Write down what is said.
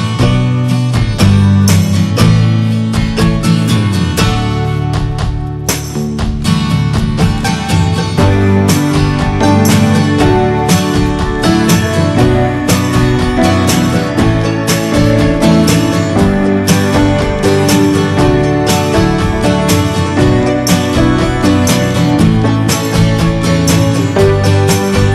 (no speech)